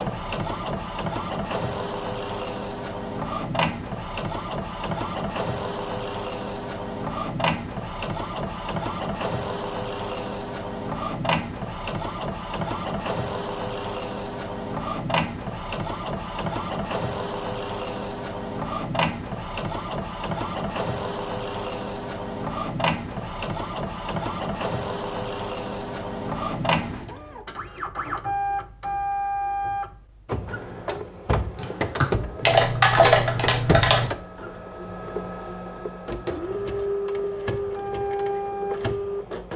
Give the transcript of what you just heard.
(no speech)